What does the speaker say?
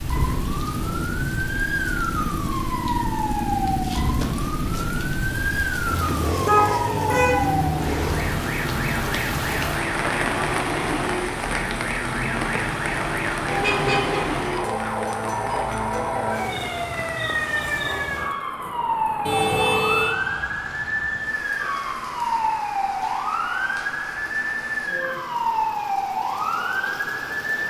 (no speech)